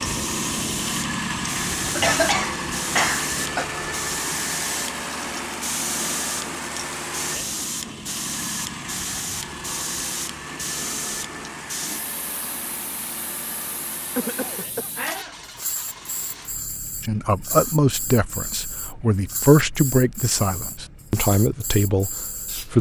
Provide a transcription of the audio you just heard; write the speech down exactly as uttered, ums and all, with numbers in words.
Of utmost deference were the first to break the silence. Time at the table